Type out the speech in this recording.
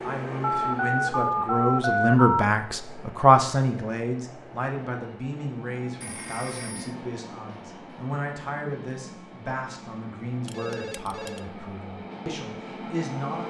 I move through windswept groves of limber backs, across sunny glades, lighted by the beaming rays from 1,000 obsequious eyes. And when I tired of this, basked on the green's word of popular approval. Is not